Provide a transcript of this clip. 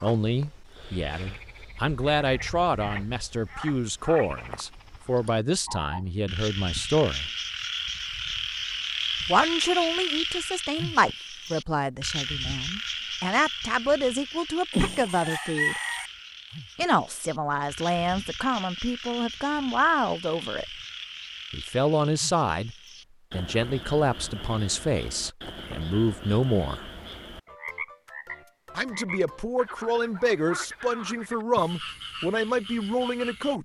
Only, he added, I'm glad I trod on Master Pugh's corns, for by this time he had heard my story. One should only eat to sustain life, replied the Shaggy Man, and that tablet is equal to a peck of other food. In all civilized lands, the common people have gone wild over it. He fell on his side, then gently collapsed upon his face, and moved no more. I'm to be a poor crawling beggar sponging for rum when I might be rolling in a coat.